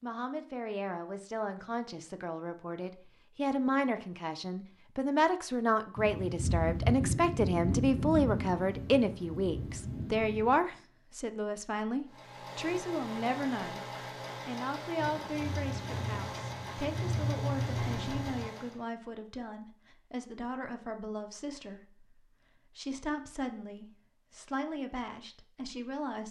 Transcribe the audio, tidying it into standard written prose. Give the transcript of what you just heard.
Mohamed Ferreira was still unconscious, the girl reported. He had a minor concussion, but the medics were not greatly disturbed and expected him to be fully recovered in a few weeks. There you are, said Lewis finally. Teresa will never know. And awfully Bracebrook House. Take this little orphan as you know your good wife would have done, as the daughter of her beloved sister. She stopped suddenly, slightly abashed, as she realized